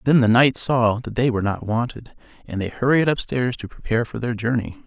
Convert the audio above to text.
Then the knights saw that they were not wanted, and they hurried upstairs to prepare for their journey.